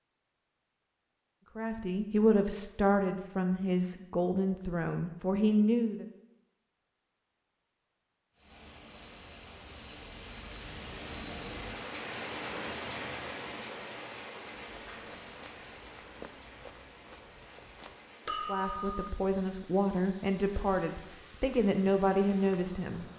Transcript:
Crafty, he would have started from his golden throne, for he knew that flask with the poisonous water and departed, thinking that nobody had noticed him.